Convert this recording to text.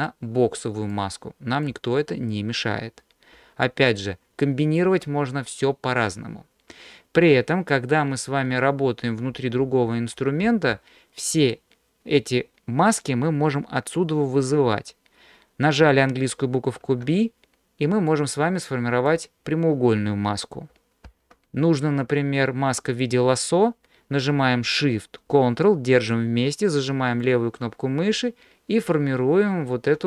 на боксовую маску. Нам никто это не мешает. Опять же, комбинировать можно все по-разному. При этом, когда мы с вами работаем внутри другого инструмента, все эти маски мы можем отсюда вызывать. Нажали английскую буковку B, и мы можем с вами сформировать прямоугольную маску. Нужно, например, маска в виде лассо. Нажимаем Shift, Ctrl, держим вместе, зажимаем левую кнопку мыши и формируем вот эту